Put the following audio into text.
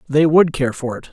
they would care for it.